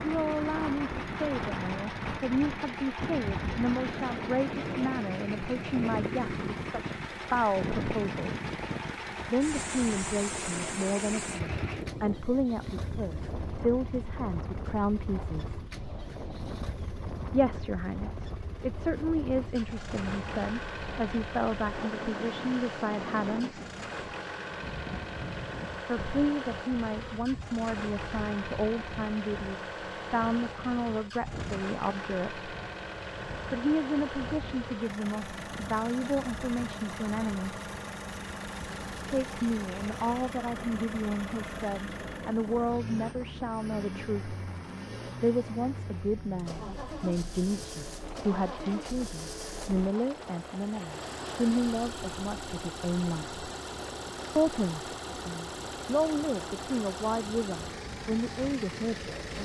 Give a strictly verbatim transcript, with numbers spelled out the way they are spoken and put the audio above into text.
You will allow me to say, Daniel, that you have behaved in the most outrageous manner in approaching my guest with such foul proposals. Then the king embraced me with more than a kiss, and pulling out his purse, filled his hands with crown pieces. Yes, Your Highness, it certainly is interesting, he said, as he fell back into position beside Haddon. Her plea that he might once more be assigned to old-time duties found the colonel regretfully obdurate. But he is in a position to give the most valuable information to an enemy. Take me and all that I can give you in his stead, and the world never shall know the truth. There was once a good man named Demetrius, who had two children, Numilla and Nanella, whom he loved as much as his own life. Sultan, long live the king of Wide River. When the older heard this,